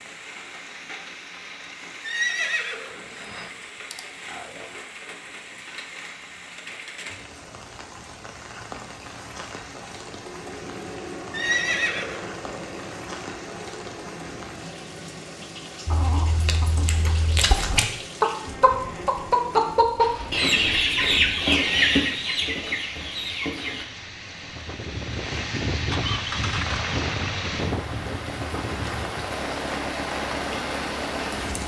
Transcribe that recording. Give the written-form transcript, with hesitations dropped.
(no speech)